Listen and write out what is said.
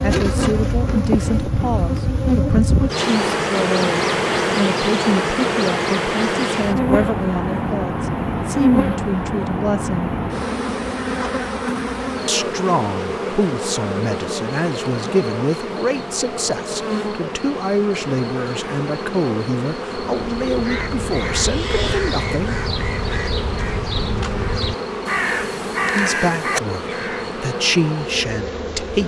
After a suitable and decent pause, the principal chiefs arose, and approaching the patriarch, they placed his hands reverently on their heads, seeming to entreat a blessing. Strong, wholesome medicine, as was given with great success to 2 Irish labourers and a coal healer only a week before, simply for nothing. He's back, Lord, that she shed